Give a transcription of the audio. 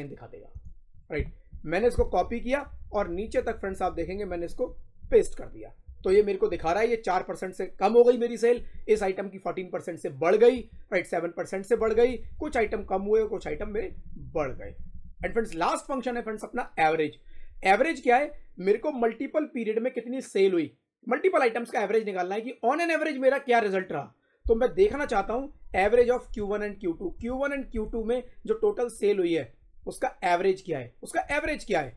दिखा देगा, राइट। मैंने इसको कॉपी किया और नीचे तक फ्रेंड्स आप देखेंगे मैंने इसको पेस्ट कर दिया, तो ये मेरे को दिखा रहा है ये 4% से कम हो गई मेरी सेल, इस आइटम की 14% से बढ़ गई, राइट, 7% से बढ़ गई, कुछ आइटम कम हुए, कुछ आइटम मेरे बढ़ गए। एंड फ्रेंड्स लास्ट फंक्शन है फ्रेंड्स अपना एवरेज। एवरेज क्या है, मेरे को मल्टीपल पीरियड में कितनी सेल हुई, मल्टीपल आइटम्स का एवरेज निकालना है कि ऑन एन एवरेज मेरा क्या रिजल्ट रहा। तो मैं देखना चाहता हूं average of Q1 and Q2, Q1 and Q2 में जो टोटल सेल हुई है उसका एवरेज क्या है, उसका एवरेज क्या है।